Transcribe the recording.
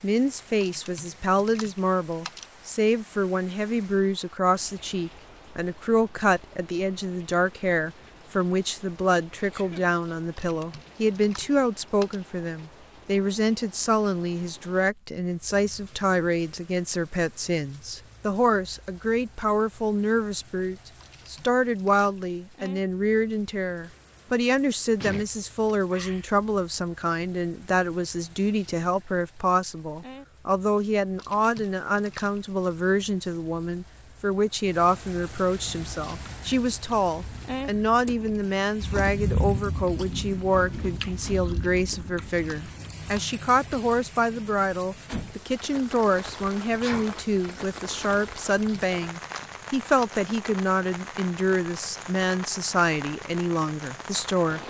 Min's face was as pallid as marble, save for one heavy bruise across the cheek, and a cruel cut at the edge of the dark hair, from which the blood trickled down on the pillow. He had been too outspoken for them. They resented sullenly his direct and incisive tirades against their pet sins. The horse, a great, powerful, nervous brute, started wildly and then reared in terror. But he understood that Mrs. Fuller was in trouble of some kind, and that it was his duty to help her if possible, although he had an odd and unaccountable aversion to the woman, for which he had often reproached himself. She was tall, and not even the man's ragged overcoat which she wore could conceal the grace of her figure. As she caught the horse by the bridle, the kitchen door swung heavily to with a sharp, sudden bang. He felt that he could not endure this man's society any longer. The store.